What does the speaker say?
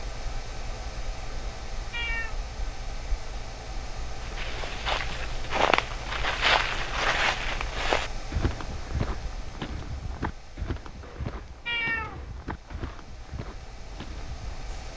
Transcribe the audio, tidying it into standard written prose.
(no speech)